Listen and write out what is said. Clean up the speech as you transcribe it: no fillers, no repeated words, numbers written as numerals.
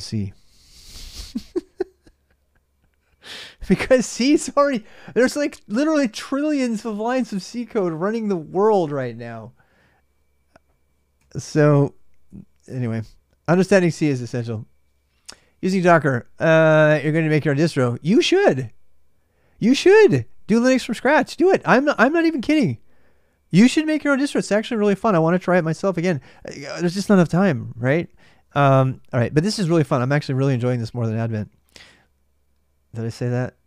C. Because C's already... There's like literally trillions of lines of C code running the world right now. So, anyway. Understanding C is essential. Using Docker. You're going to make your own distro. You should. You should. Do Linux from scratch. Do it. I'm not even kidding. You should make your own distro. It's actually really fun. I want to try it myself again. There's just not enough time, right? All right. But this is really fun. I'm actually really enjoying this more than Advent. Did I say that?